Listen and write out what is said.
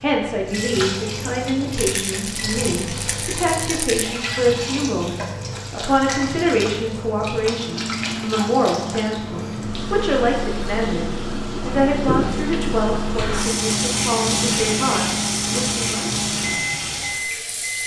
Hence, I believe this kind invitation to me to test your patience for a few moments upon a consideration of cooperation from a moral standpoint, which are likely demanded, and I have gone through the 12 points of St. Paul and St. Mark,